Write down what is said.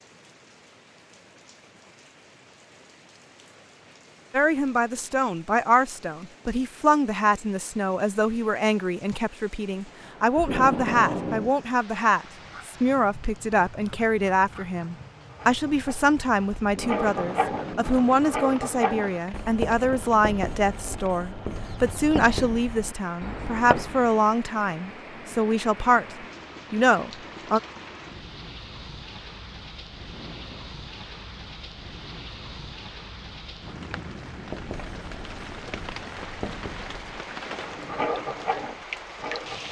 Bury him by the stone, by our stone. But he flung the hat in the snow as though he were angry and kept repeating, I won't have the hat, I won't have the hat. Smurov picked it up and carried it after him. I shall be for some time with my 2 brothers, of whom one is going to Siberia and the other is lying at death's door. But soon I shall leave this town, perhaps for a long time, so we shall part. You know,